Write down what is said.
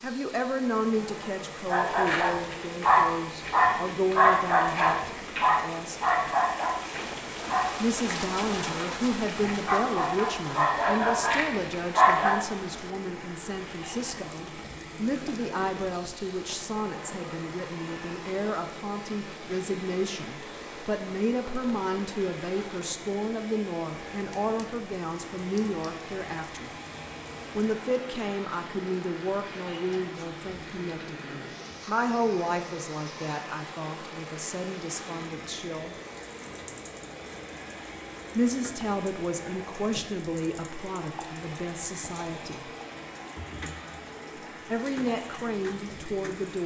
Have you ever known me to catch cold for wearing thin clothes or going without a hat? I asked. Mrs. Ballinger, who had been the belle of Richmond and was still adjudged the handsomest woman in San Francisco, lifted the eyebrows to which sonnets had been written with an air of haughty resignation, but made up her mind to abate her scorn of the North and order her gowns from New York hereafter. When the fit came I could neither work nor read nor think connectedly. My whole life was like that, I thought, with a sudden despondent chill. Mrs. Talbot was unquestionably a product of the best society. Every net craned toward the door.